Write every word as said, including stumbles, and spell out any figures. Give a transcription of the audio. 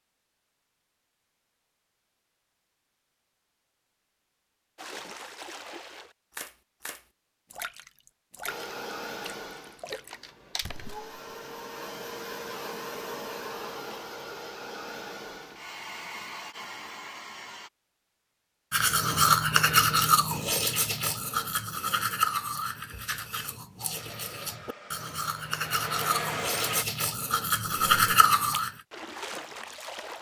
(no speech)